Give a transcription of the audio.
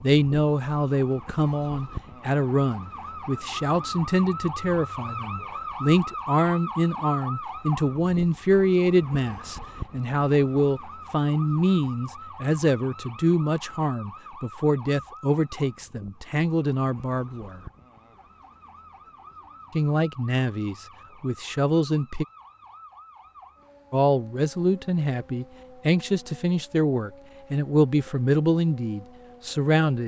They know how they will come on at a run, with shouts intended to terrify them, linked arm in arm into one infuriated mass, and how they will find means, as ever, to do much harm before death overtakes them, tangled in our barbed wire. Like navvies, with shovels and picks, all resolute and happy, anxious to finish their work, and it will be formidable indeed, surrounded